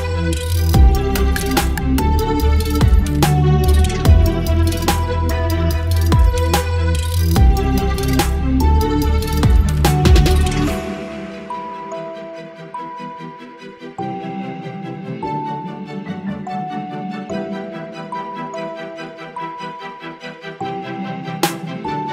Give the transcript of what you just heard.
(no speech)